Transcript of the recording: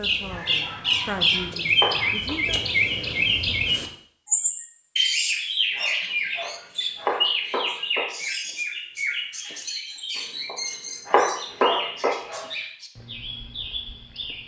Father, God beauty. If you